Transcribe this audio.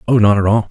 Oh, not at all.